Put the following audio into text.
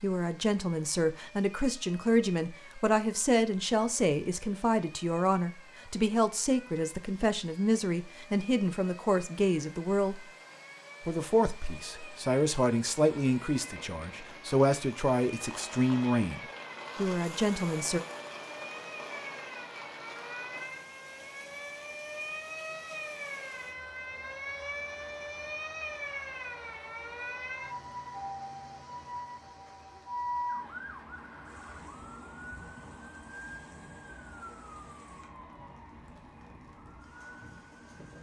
You are a gentleman, sir, and a Christian clergyman. What I have said and shall say is confided to your honour, to be held sacred as the confession of misery, and hidden from the coarse gaze of the world." For the fourth piece, Cyrus Harding slightly increased the charge, so as to try its extreme range. "You are a gentleman, sir."